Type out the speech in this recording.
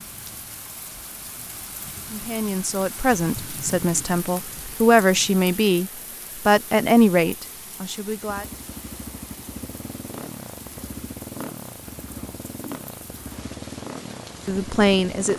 "Companion so at present," said Miss Temple, "whoever she may be. But, at any rate, I should be glad—" The plain as it